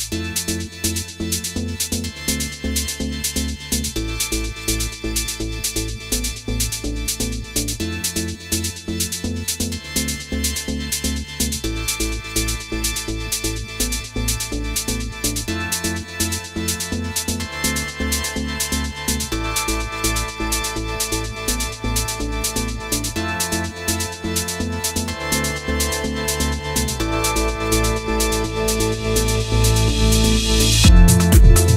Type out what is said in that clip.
(no speech)